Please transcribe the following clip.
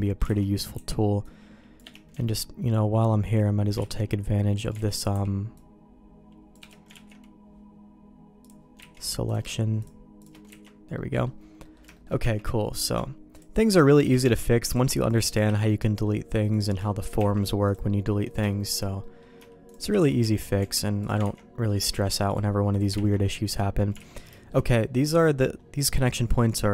be a pretty useful tool. And just, you know, while I'm here, I might as well take advantage of this selection. There we go. Okay, cool. So things are really easy to fix once you understand how you can delete things and how the forms work when you delete things. So it's a really easy fix, and I don't really stress out whenever one of these weird issues happen. Okay, these connection points are